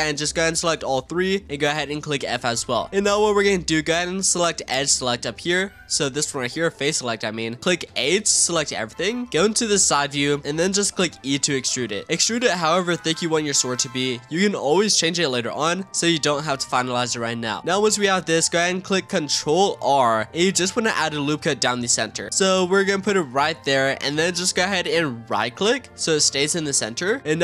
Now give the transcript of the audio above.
and just go ahead and select all 3 and go ahead and click F as well. And now what we're going to do, go ahead and select edge select up here. So this one right here, face select, click A to select everything, go into the side view, and then just click E to extrude it. Extrude it however thick you want your sword to be. You can always change it later on, so you don't have to finalize it right now. Now once we have this, go ahead and click Ctrl R, and you just want to add a loop cut down the center. So we're going to put it right there, and then just go ahead and right click so it stays in the center. And